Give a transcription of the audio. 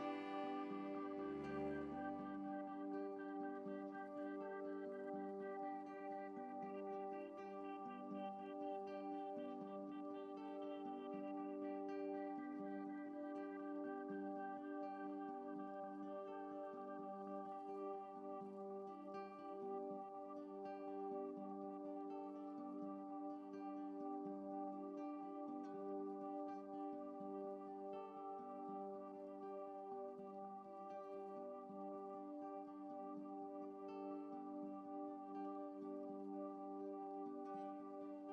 (no speech)